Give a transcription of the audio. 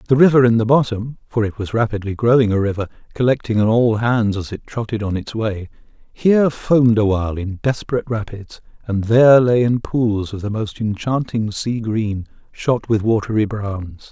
The river in the bottom, for it was rapidly growing a river, collecting on all hands as it trotted on its way, here foamed a while in desperate rapids, and there lay in pools of the most enchanting sea green, shot with watery browns.